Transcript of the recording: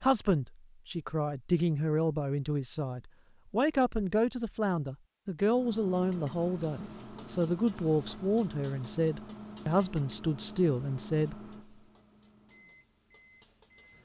"Husband," she cried, digging her elbow into his side, "wake up and go to the Flounder." The girl was alone the whole day, so the good dwarfs warned her and said. Her husband stood still and said,